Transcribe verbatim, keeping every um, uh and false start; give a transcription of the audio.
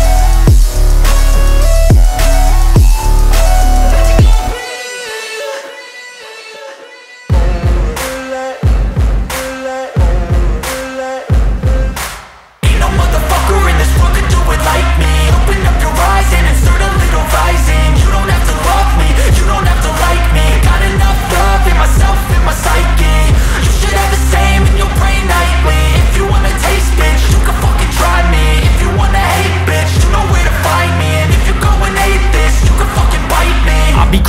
(no speech)